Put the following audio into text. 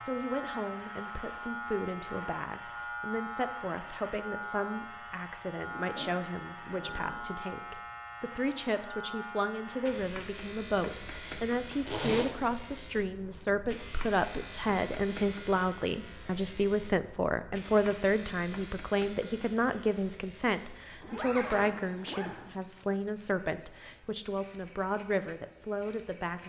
So he went home and put some food into a bag, and then set forth, hoping that some accident might show him which path to take. The 3 chips which he flung into the river became a boat, and as he steered across the stream, the serpent put up its head and hissed loudly. Majesty was sent for, and for the 3rd time he proclaimed that he could not give his consent until the bridegroom should have slain a serpent, which dwelt in a broad river that flowed at the back